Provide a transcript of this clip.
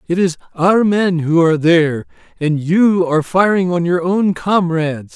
It is our men who are there, and you are firing on your own comrades.